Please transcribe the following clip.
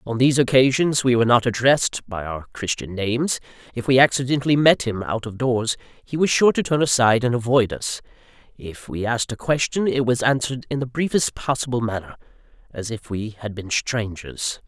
On these occasions we were not addressed by our Christian names. If we accidentally met him out of doors, he was sure to turn aside and avoid us. If we asked a question, it was answered in the briefest possible manner, as if we had been strangers.